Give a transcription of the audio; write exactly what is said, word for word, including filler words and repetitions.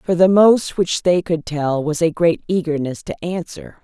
for the most which they could tell was a great eagerness to answer.